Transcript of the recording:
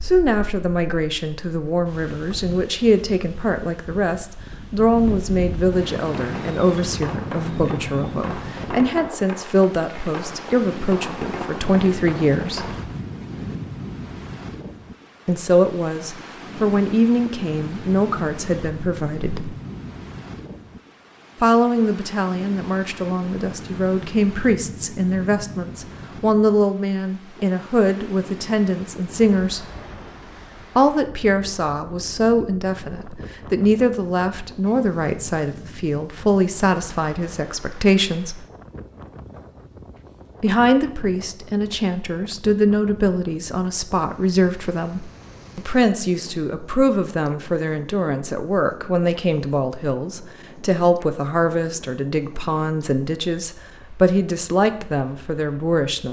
Soon after the migration to the warm rivers, in which he had taken part like the rest, Dron was made village elder and overseer of Bogucharovo, and had since filled that post irreproachably for 23 years. And so it was, for when evening came, no carts had been provided. Following the battalion that marched along the dusty road came priests in their vestments, one little old man in a hood with attendants and singers. All that Pierre saw was so indefinite that neither the left nor the right side of the field fully satisfied his expectations. Behind the priest and a chanter stood the notabilities on a spot reserved for them. The prince used to approve of them for their endurance at work when they came to Bald Hills, to help with the harvest or to dig ponds and ditches, but he disliked them for their boorishness.